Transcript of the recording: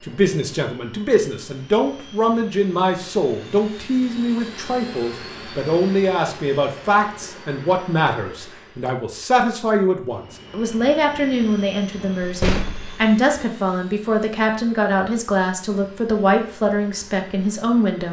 To business, gentlemen, to business, and don't rummage in my soul. Don't tease me with trifles, but only ask me about facts and what matters, and I will satisfy you at once. It was late afternoon when they entered the Mersey, and dusk had fallen before the captain got out his glass to look for the white fluttering speck in his own window.